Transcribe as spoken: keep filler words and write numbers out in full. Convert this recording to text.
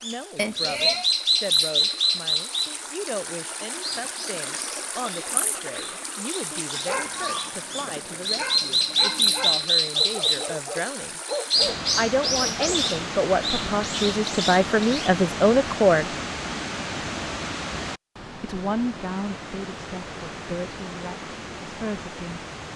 No, brother, said Rose, smiling. You don't wish any such thing. On the contrary, you would be the very first to fly to the rescue if you saw her in danger of drowning. I don't want anything but what Papa chooses to buy for me of his own accord. It's one gown of faded stuff for dirty rat, as far as again.